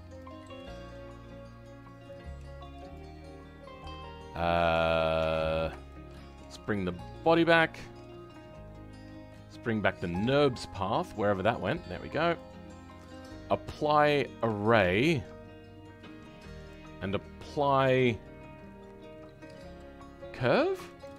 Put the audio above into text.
Let's bring the body back. Let's bring back the NURBS path, wherever that went. There we go. Apply array. And apply curve?